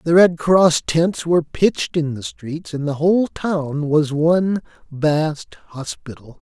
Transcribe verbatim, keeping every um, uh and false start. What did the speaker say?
The Red Cross tents were pitched in the streets, and the whole town was one vast hospital.